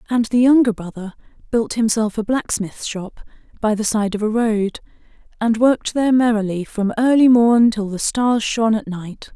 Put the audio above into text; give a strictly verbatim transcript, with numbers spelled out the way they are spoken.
and the younger brother built himself a blacksmith's shop by the side of a road, and worked there merrily from early morn till the stars shone at night.